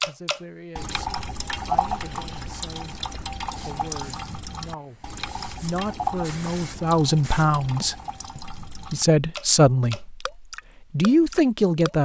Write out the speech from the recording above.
as if there is time to go and say the word. No, not for no £1,000, he said suddenly. Do you think you'll get that